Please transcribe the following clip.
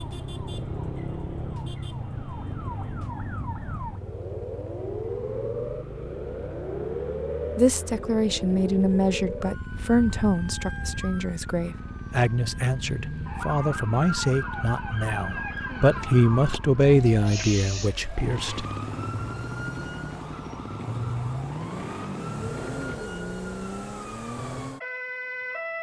This declaration, made in a measured but firm tone, struck the stranger as grave. Agnes answered, "Father, for my sake, not now." But he must obey the idea which pierced.